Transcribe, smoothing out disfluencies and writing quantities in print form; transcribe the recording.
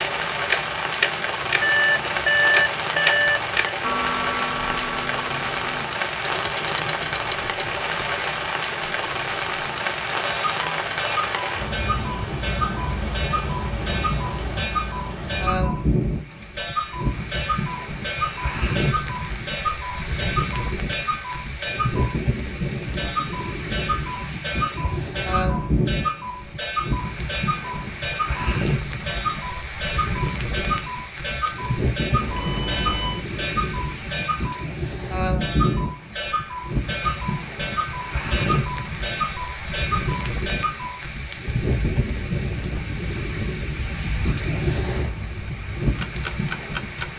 Uh, uh, uh,